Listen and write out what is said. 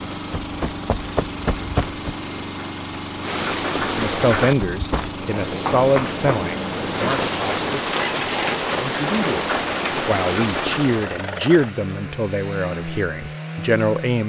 The self-enders in a solid phalanx marched while we cheered and jeered them until they were out of hearing. General Ames